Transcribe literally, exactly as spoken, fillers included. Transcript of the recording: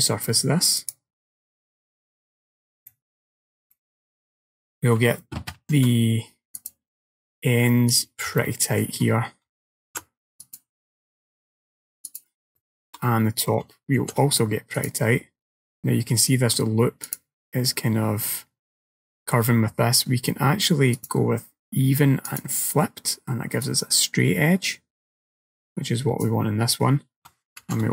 surface this, we'll get the ends pretty tight here. And the top will also get pretty tight. Now you can see this loop is kind of curving with this. We can actually go with even and flipped, and that gives us a straight edge, which is what we want in this one. And we'll